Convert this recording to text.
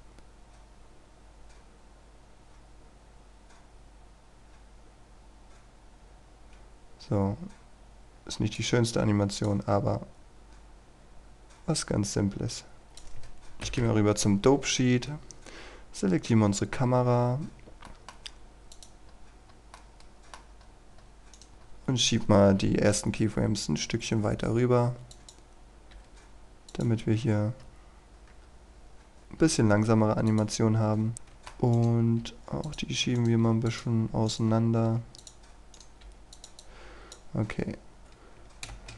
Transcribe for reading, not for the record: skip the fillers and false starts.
So, ist nicht die schönste Animation, aber was ganz Simples. Ich gehe mal rüber zum Dope Sheet, selektieren wir unsere Kamera und schieben mal die ersten Keyframes ein Stückchen weiter rüber, damit wir hier ein bisschen langsamere Animation haben. Und auch die schieben wir mal ein bisschen auseinander. Okay.